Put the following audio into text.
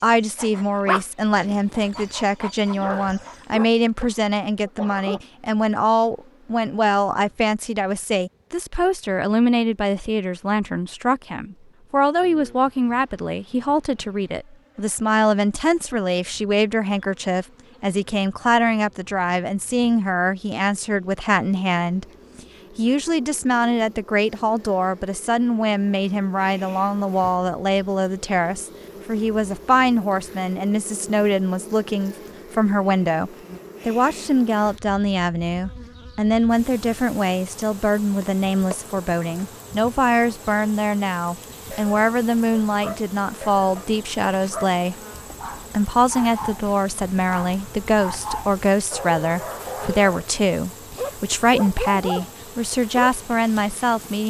I deceived Maurice and let him think the check a genuine one. I made him present it and get the money, and when all went well, I fancied I was safe. This poster, illuminated by the theater's lantern, struck him, for although he was walking rapidly, he halted to read it. With a smile of intense relief, she waved her handkerchief as he came clattering up the drive, and seeing her, he answered with hat in hand. He usually dismounted at the great hall door, but a sudden whim made him ride along the wall that lay below the terrace, for he was a fine horseman, and Mrs. Snowdon was looking from her window. They watched him gallop down the avenue, and then went their different ways, still burdened with a nameless foreboding. No fires burned there now, and wherever the moonlight did not fall, deep shadows lay. And pausing at the door, said merrily, "The ghost, or ghosts rather, for there were two, which frightened Patty, were Sir Jasper and myself meeting